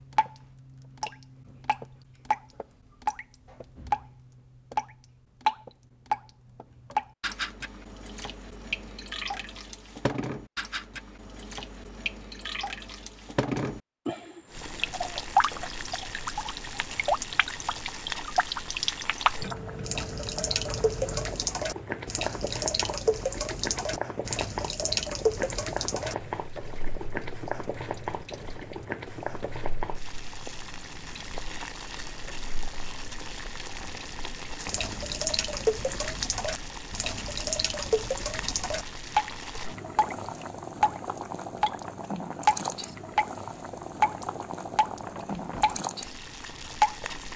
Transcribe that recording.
(no speech)